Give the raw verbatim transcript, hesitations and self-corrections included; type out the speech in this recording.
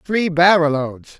Free barrel loads.